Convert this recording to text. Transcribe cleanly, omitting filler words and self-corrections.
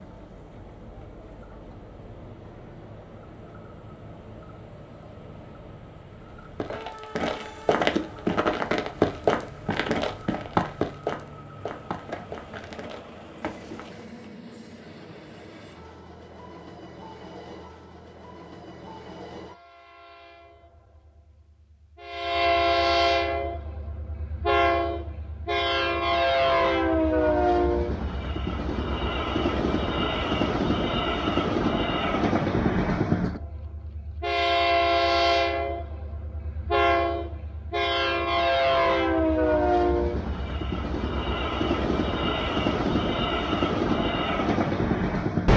(no speech)